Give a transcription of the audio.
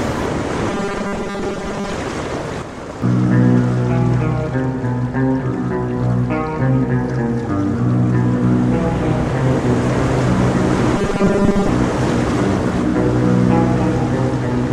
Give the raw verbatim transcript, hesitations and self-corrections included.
(no speech)